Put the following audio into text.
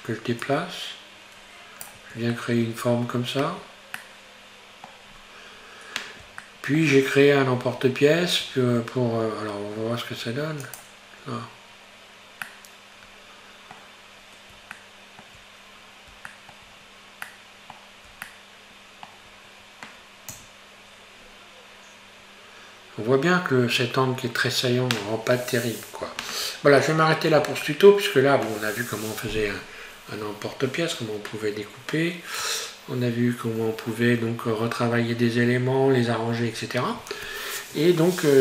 que je déplace. Je viens créer une forme comme ça. Puis j'ai créé un emporte-pièce pour alors on va voir ce que ça donne. Là. On voit bien que cet angle qui est très saillant ne rend pas terrible, quoi. Voilà, je vais m'arrêter là pour ce tuto, puisque là, bon, on a vu comment on faisait un emporte-pièce, comment on pouvait découper. On a vu comment on pouvait donc retravailler des éléments, les arranger, etc. Et donc